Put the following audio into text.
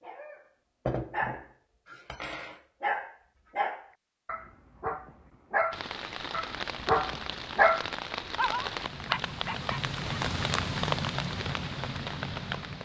(no speech)